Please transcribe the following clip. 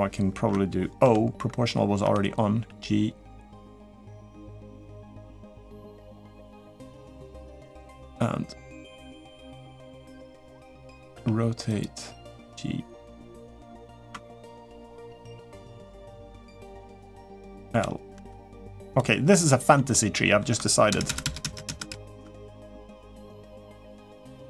I can probably do O. Proportional was already on. G. And rotate G. L. Okay, this is a fantasy tree, I've just decided.